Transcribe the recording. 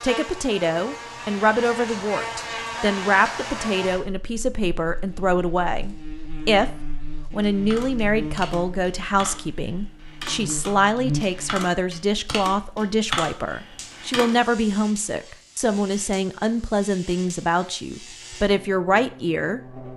Take a potato and rub it over the wart. Then wrap the potato in a piece of paper and throw it away. If, when a newly married couple go to housekeeping, she slyly takes her mother's dishcloth or dish wiper, she will never be homesick. Someone is saying unpleasant things about you, but if your right ear